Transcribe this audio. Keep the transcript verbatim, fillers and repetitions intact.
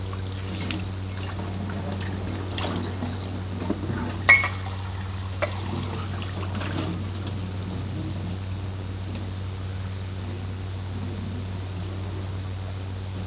(no speech)